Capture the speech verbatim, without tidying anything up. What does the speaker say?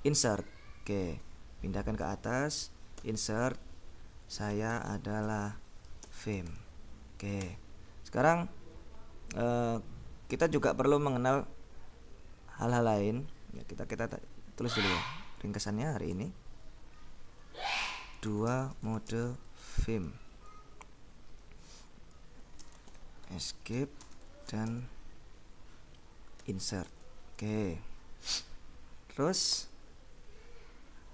insert. Oke, pindahkan ke atas, insert, saya adalah Vim. Oke, sekarang eh, kita juga perlu mengenal hal-hal lain. Ya, kita kita tulis dulu ya ringkasannya hari ini. Dua mode Vim, escape dan insert. Oke, terus